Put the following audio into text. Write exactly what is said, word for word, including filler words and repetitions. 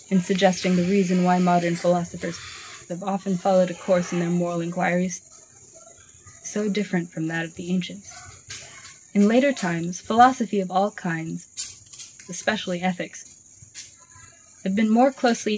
in suggesting the reason why modern philosophers have often followed a course in their moral inquiries so different from that of the ancients. In later times, philosophy of all kinds, especially ethics, have been more closely